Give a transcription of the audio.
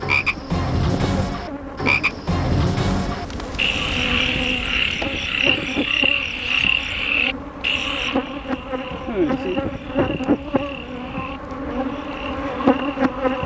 See?